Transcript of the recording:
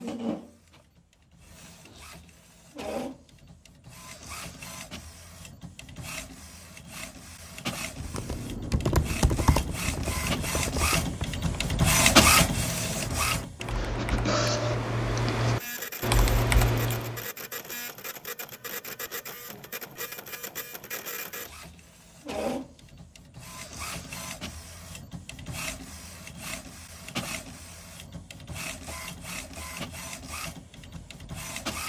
(no speech)